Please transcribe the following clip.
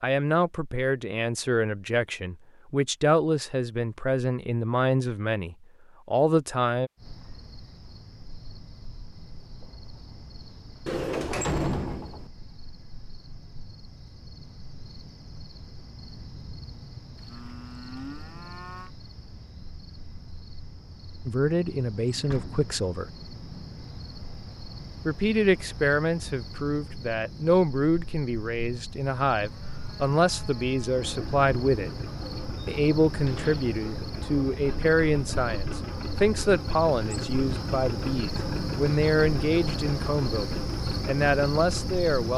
I am now prepared to answer an objection, which doubtless has been present in the minds of many, all the time. Converted in a basin of quicksilver. Repeated experiments have proved that no brood can be raised in a hive unless the bees are supplied with it. The able contributor to Apiarian science thinks that pollen is used by the bees when they are engaged in comb building, and that unless they are well